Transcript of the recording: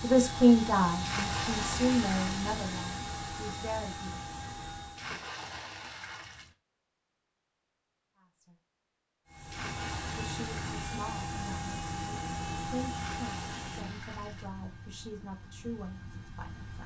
So this queen died, and King soon married another wife who was very beautiful. Asked her, but she was too small and not enough to eat. The strange prince said, "Until my bride, for she is not the true one," said Final Frown.